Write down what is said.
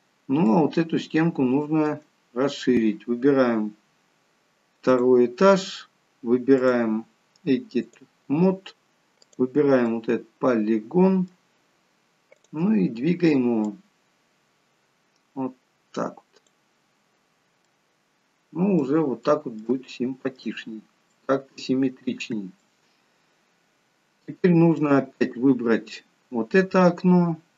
Ну а вот эту стенку нужно расширить. Выбираем второй этаж, выбираем Edit Mode, выбираем вот этот полигон, ну и двигаем его вот так вот. Ну уже вот так вот будет симпатичнее, как-то симметричнее. Теперь нужно опять выбрать вот это окно,